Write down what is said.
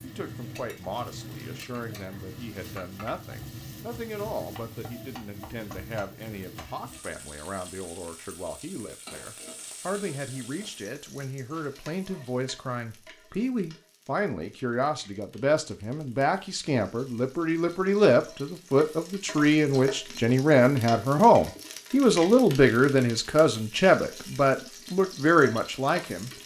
He took them quite modestly, assuring them that he had done nothing at all, but that he didn't intend to have any of the Hawk family around the old orchard while he lived there. Hardly had he reached it when he heard a plaintive voice crying, "Pee-wee." Finally, curiosity got the best of him, and back he scampered, lipperty-lipperty-lip, to the foot of the tree in which Jenny Wren had her home. He was a little bigger than his cousin Chebec, but looked very much like him,